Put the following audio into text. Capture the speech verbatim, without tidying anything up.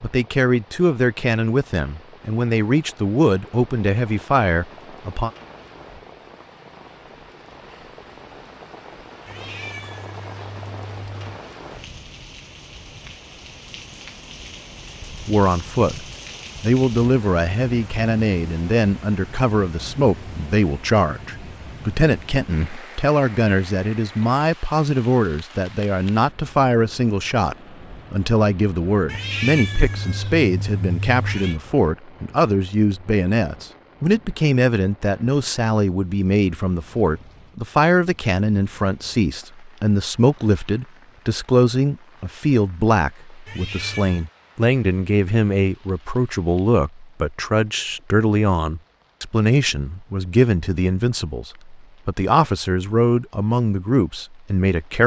but they carried two of their cannon with them, and when they reached the wood, opened a heavy fire upon were on foot. They will deliver a heavy cannonade, and then, under cover of the smoke, they will charge. Lieutenant Kenton, tell our gunners that it is my positive orders that they are not to fire a single shot until I give the word. Many picks and spades had been captured in the fort, and others used bayonets. When it became evident that no sally would be made from the fort, the fire of the cannon in front ceased, and the smoke lifted, disclosing a field black with the slain. Langdon gave him a reproachable look, but trudged sturdily on. Explanation was given to the Invincibles, but the officers rode among the groups and made a careful